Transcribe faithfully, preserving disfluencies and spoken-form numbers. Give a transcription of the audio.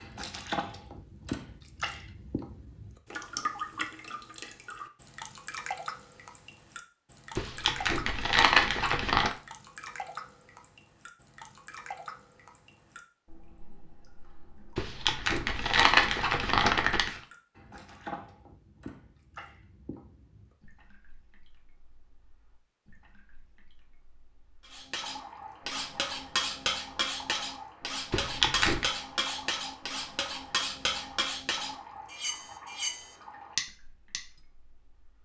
(no speech)